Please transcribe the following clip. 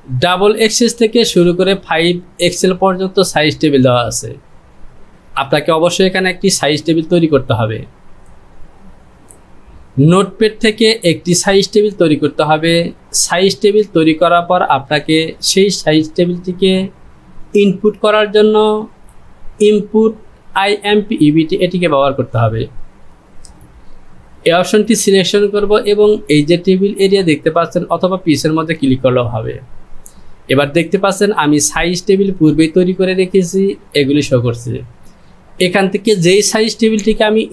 Double access থেকে শুরু করে 5XL পর্যন্ত সাইজ টেবিল দেওয়া আছে। আপনাকে অবশ্যই এখানে একটি সাইজ টেবিল তৈরি করতে হবে। নোটপ্যাড থেকে একটি সাইজ টেবিল তৈরি করতে হবে। সাইজ টেবিল তৈরি করার পর আপনাকে সেই সাইজ টেবিলটিকে ইনপুট করার জন্য ইনপুট IMP-EBT এটিকে ব্যবহার করতে হবে। এই অপশনটি সিলেকশন করব এবং এই যে টেবিল এরিয়া দেখতে পাচ্ছেন অথবা পিসের মধ্যে ক্লিক করলেও হবে। এবার দেখতে পাচ্ছেন আমি সাইজ টেবিল পূর্বেই তৈরি করে রেখেছি, এগুলি শো করছে। এখান থেকে যেই সাইজ টেবিলটিকে আমি